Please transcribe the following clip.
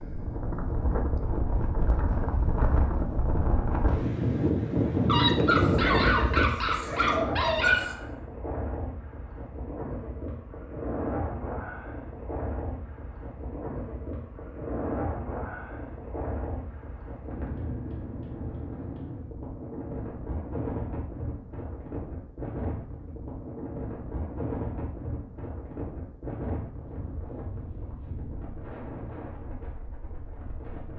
(no speech)